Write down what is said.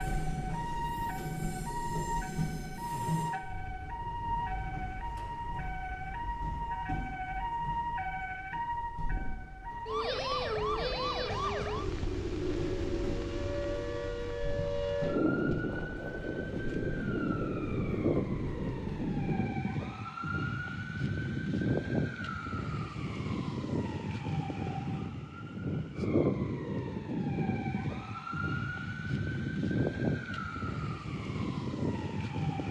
(no speech)